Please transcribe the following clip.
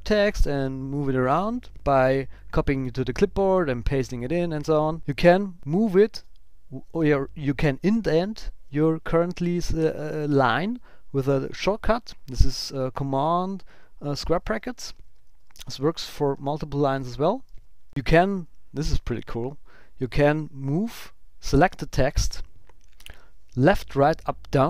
text and move it around by copying it to the clipboard and pasting it in and so on. You can move it, or you can indent your currently line with a shortcut. This is Command square brackets. This works for multiple lines as well. You can, this is pretty cool, you can move selected text left, right, up, down